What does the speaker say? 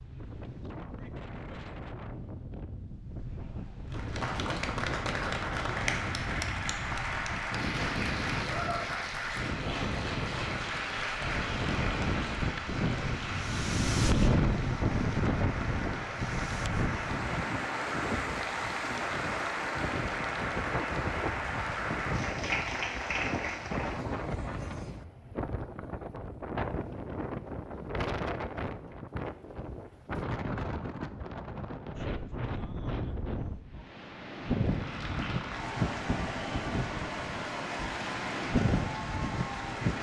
(no speech)